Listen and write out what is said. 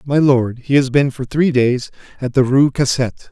My lord, he has been for 3 days at the Rue Cassette.